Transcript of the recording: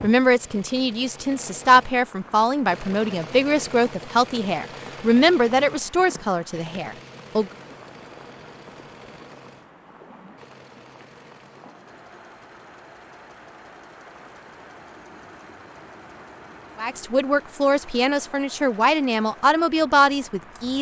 Remember, its continued use tends to stop hair from falling by promoting a vigorous growth of healthy hair. Remember that it restores color to the hair. Waxed woodwork floors, pianos, furniture, white enamel, automobile bodies with ease.